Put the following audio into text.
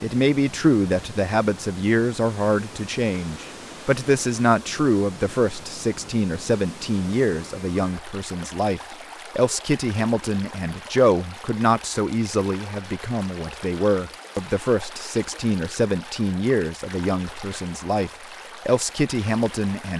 It may be true that the habits of years are hard to change, but this is not true of the first 16 or 17 years of a young person's life, else Kitty Hamilton and Joe could not so easily have become what they were. Of the first 16 or 17 years of a young person's life, else Kitty Hamilton and